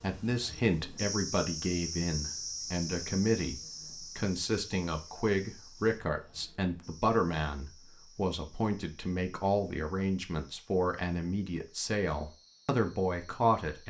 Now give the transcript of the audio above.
At this hint everybody gave in, and a committee, consisting of Quigg, Rickarts, and the butterman, was appointed to make all the arrangements for an immediate sail. Another boy caught it